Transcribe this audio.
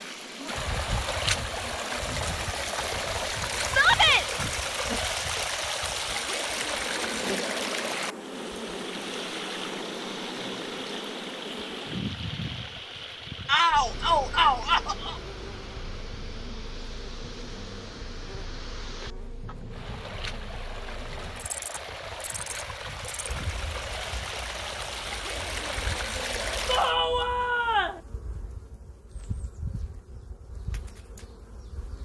(no speech)